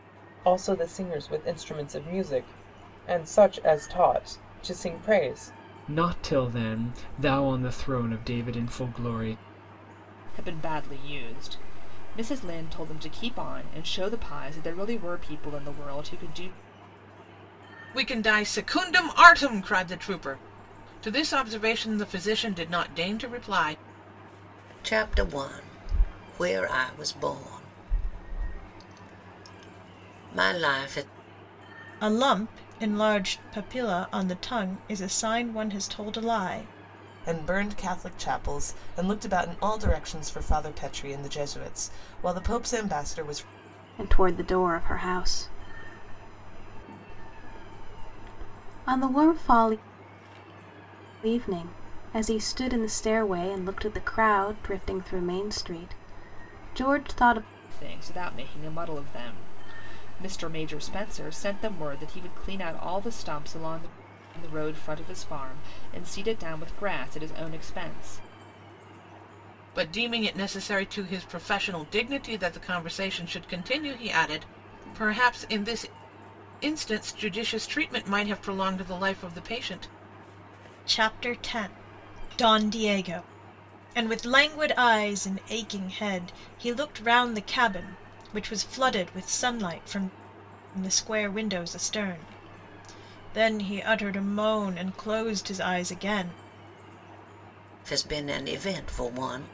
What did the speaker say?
Also the singers with instruments of music, and such as taught to sing praise. Not till then, thou on the throne of David in full glory, had been badly used. Mrs. Lynde told them to keep on and show the pies that there really were people in the world who could do. "We can die secundum artem," cried the trooper. To this observation the physician did not deign to reply. Chapter 1. Where I was born. My life at... A lump, enlarged papilla on the tongue, is a sign one has told a lie. And burned Catholic chapels, and looked about in all directions for Father Petri and the Jesuits, while the Pope's ambassador was... and toward the door of her house. On the warm fall evening, as he stood in the stairway and looked at the crowd drifting through Main Street, George thought of things without making a muddle of them. Mr. Major Spencer sent them word that he would clean out all the stumps along the road front of his farm and seed it down with grass at his own expense. But deeming it necessary to his professional dignity that the conversation should continue, he added, "Perhaps in this instance judicious treatment might have prolonged the life of the patient." Chapter 10. Don Diego. And with languid eyes and aching head he looked round the cabin, which was flooded with sunlight from the square windows astern. Then he uttered a moan and closed his eyes again. "Has been an eventful one."